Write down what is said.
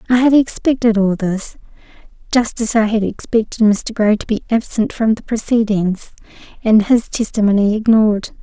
I had expected all this, just as I had expected Mr. Grey to be absent from the proceedings, and his testimony ignored.